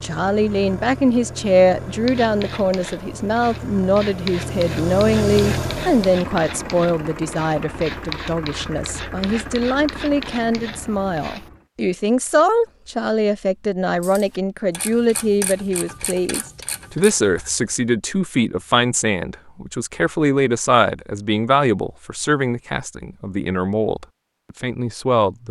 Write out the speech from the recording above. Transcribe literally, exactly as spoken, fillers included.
Charlie leaned back in his chair, drew down the corners of his mouth, nodded his head knowingly, and then quite spoiled the desired effect of doggishness by his delightfully candid smile. "You think so?" Charlie affected an ironic incredulity, but he was pleased. To this earth succeeded two feet of fine sand, which was carefully laid aside as being valuable for serving the casting of the inner mold. It faintly swelled the